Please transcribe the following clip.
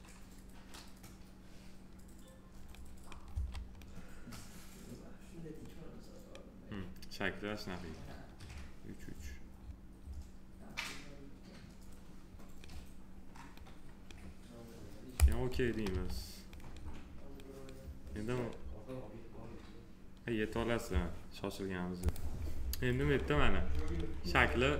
Şəkillər sınaqı 3-3. Yəni okey deyimiz. Endi yetti olasizlar shoshilganimizni. Endi bu yerda mana shakli